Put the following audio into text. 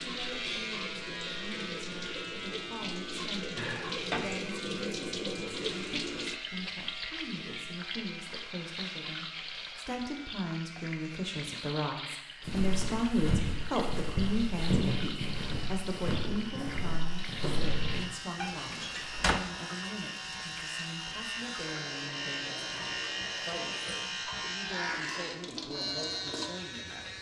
Stunted pines groom the fissures of the rocks, and their strong roots help the cleaning hands and feet as the boy painfully climbed, slipped, and swung along, trying every minute to take some impossible barrier in the dangerous path.